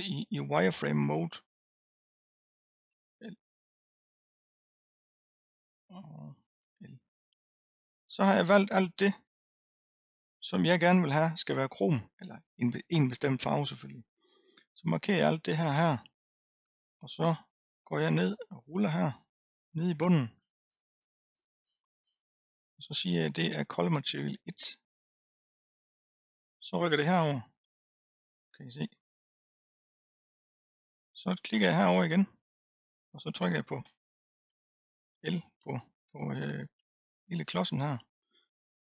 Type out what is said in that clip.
i wireframe mode. Så har jeg valgt alt det, som jeg gerne vil have skal være krom, eller en bestemt farve selvfølgelig. Så markerer jeg alt det her, og så går jeg ned og ruller her, ned i bunden. Og så siger jeg, at det er Color Material 1. Så rykker det herover. Kan I se. Så klikker jeg herover igen, og så trykker jeg på L på lille klodsen her.